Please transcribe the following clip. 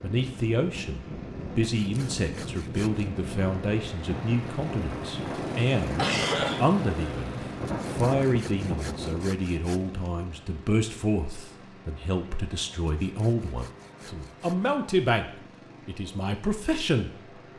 Beneath the ocean, busy insects are building the foundations of new continents, and under the earth, fiery demons are ready at all times to burst forth and help to destroy the old one. A mountebank! It is my profession.